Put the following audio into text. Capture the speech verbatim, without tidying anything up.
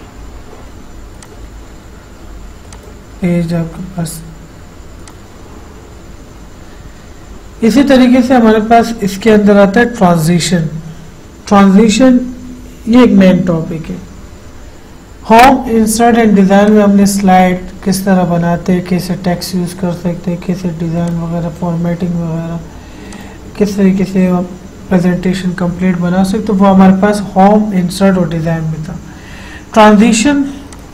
As आपके पास। इसी तरीके से हमारे पास इसके अंदर आता है ट्रांजिशन। ट्रांजिशन ये एक मेन टॉपिक है। होम इंसर्ट एंड डिज़ाइन में हमने स्लाइड किस तरह बनाते हैं, कैसे टेक्स्ट यूज़ कर सकते हैं, कैसे डिज़ाइन वगैरह फॉर्मेटिंग वगैरह किस तरीके से आप प्रेजेंटेशन कंप्लीट बना सकते, तो वो हमारे पास होम इंसर्ट और डिज़ाइन में था। ट्रांजिशन